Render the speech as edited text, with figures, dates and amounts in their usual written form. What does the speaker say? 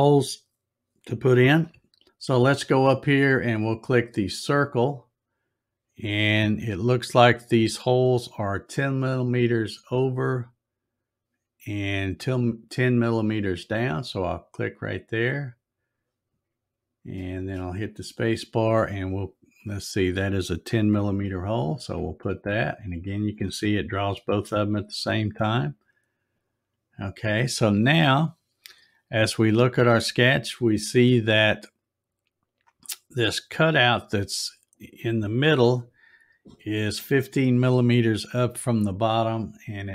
holes to put in. So let's go up here and we'll click the circle. And it looks like these holes are 10 millimeters over and 10 millimeters down. So I'll click right there. And then I'll hit the space bar and let's see, that is a 10 millimeter hole. So we'll put that. And again, you can see it draws both of them at the same time. Okay, so now as we look at our sketch, we see that this cutout that's in the middle is 15 millimeters up from the bottom, and